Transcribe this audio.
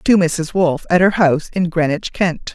to Mrs. Wolfe at her house in Greenwich, Kent.